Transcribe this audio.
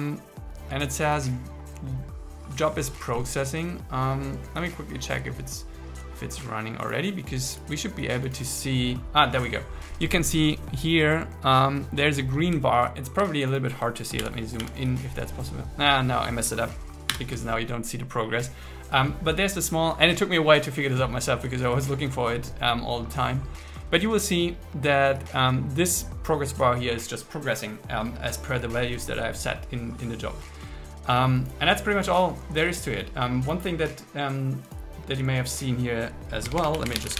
and it says job is processing. Let me quickly check if it's running already, because we should be able to see. There we go. You can see here there's a green bar. It's probably a little bit hard to see. Let me zoom in if that's possible. No, I messed it up, because now you don't see the progress. But there's the small, and it took me a while to figure this out myself because I was looking for it all the time. But you will see that this progress bar here is just progressing as per the values that I've set in the job. And that's pretty much all there is to it. One thing that you may have seen here as well, let me just